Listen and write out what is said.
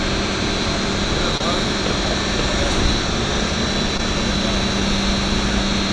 (no speech)